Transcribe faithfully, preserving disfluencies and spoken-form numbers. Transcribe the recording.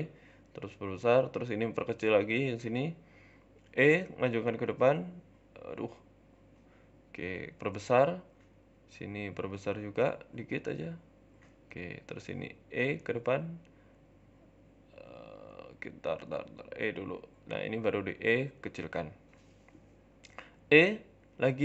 terus perbesar, terus ini perkecil lagi yang sini. E majukan ke depan. Aduh. Oke, perbesar. Sini perbesar juga dikit aja. Oke, terus ini E ke depan. Uh, kita tar, tar, tar, E dulu. Nah, ini baru di E kecilkan. E lagi